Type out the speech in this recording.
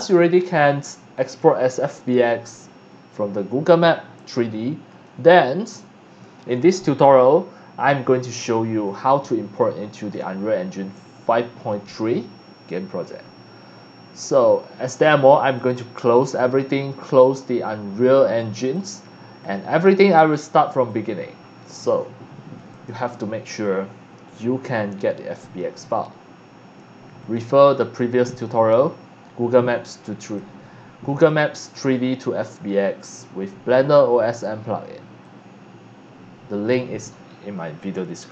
You already can export as FBX from the Google Map 3D. Then, in this tutorial, I'm going to show you how to import into the Unreal Engine 5.3 game project. So, as demo, I'm going to close everything, close the Unreal Engines, and everything I will start from beginning. So, you have to make sure you can get the FBX file. Refer the previous tutorial, Google Maps 3D to FBX with Blender OSM plugin. The link is in my video description.